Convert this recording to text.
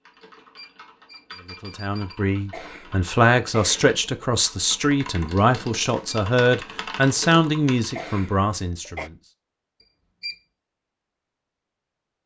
The little town of Bree, and flags are stretched across the street, and rifle shots are heard, and sounding music from brass instruments.